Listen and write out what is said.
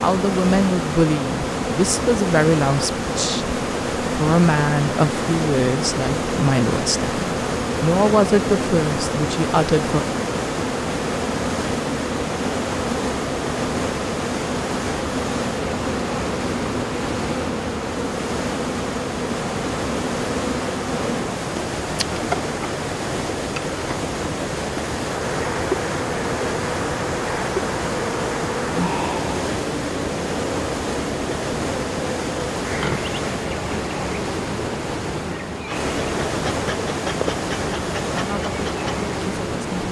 How the women would bully you. This was a very loud speech for a man of few words like my Lord Stanley. Nor was it the first which he uttered for